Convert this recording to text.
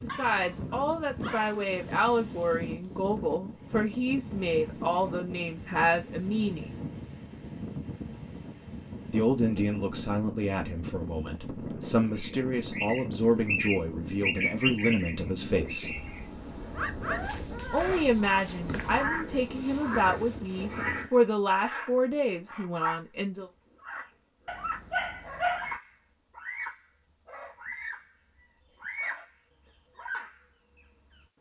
Besides, all that's by way of allegory in Gogol, for he's made all the names have a meaning. The old Indian looked silently at him for a moment, some mysterious, all-absorbing joy revealed in every lineament of his face. Only imagine, I've been taking him about with me for the last 4 days, he went on,